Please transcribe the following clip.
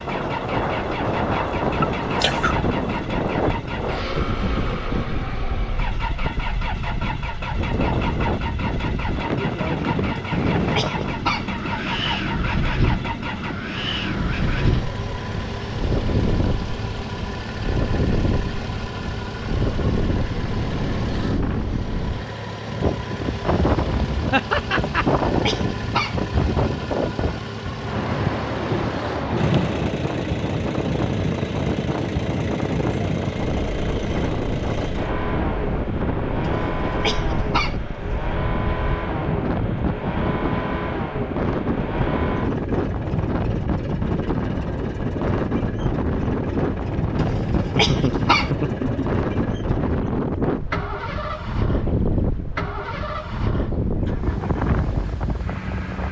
(no speech)